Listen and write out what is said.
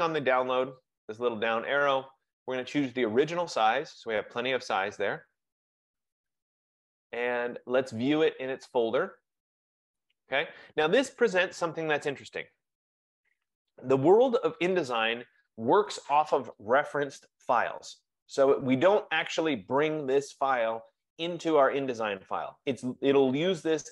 on the download, this little down arrow, we're going to choose the original size. So we have plenty of size there. And let's view it in its folder. Okay. Now this presents something that's interesting. The world of InDesign works off of referenced files. So we don't actually bring this file into our InDesign file. It'll use this